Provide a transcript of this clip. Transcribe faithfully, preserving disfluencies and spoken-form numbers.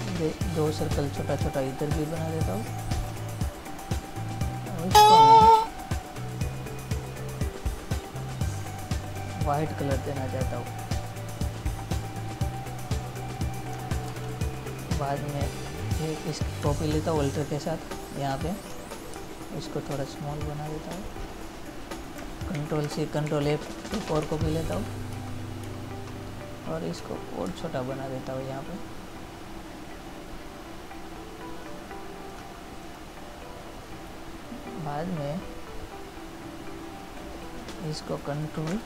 दो सर्कल छोटा छोटा इधर भी बना देता हूँ। वाइट कलर देना चाहता हूँ। बाद में एक इस कॉपी लेता हूँ अल्टर के साथ, यहाँ पे इसको थोड़ा स्मॉल बना देता हूँ। कंट्रोल सी कंट्रोल एफ एक और कॉपी लेता हूँ और इसको और छोटा बना देता हूँ यहाँ पे। बाद में इसको कंट्रोल